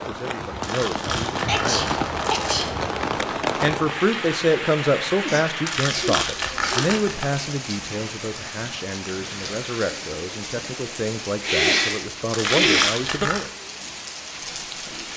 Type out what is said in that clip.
And for fruit, they say it comes up so fast you can't stop it. And then he would pass into details about the hatch enders and the resurrectos and technical things like that, so it was thought a wonder how he could know it.